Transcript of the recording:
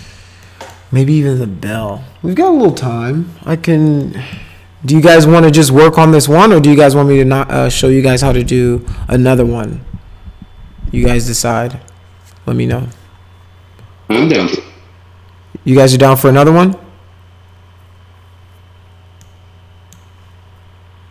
Maybe even the bell. We've got a little time. Do you guys want to just work on this one, or do you guys want me to not show you guys how to do another one? You guys decide. Let me know. I'm down. You guys are down for another one?